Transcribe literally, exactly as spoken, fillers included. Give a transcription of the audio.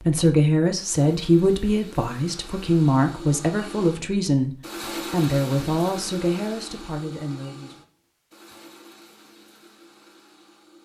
And Sir Gaheris said he would be advised, for King Mark was ever full of treason. And therewithal Sir Gaheris departed and rode his